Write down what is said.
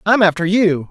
I'm after you.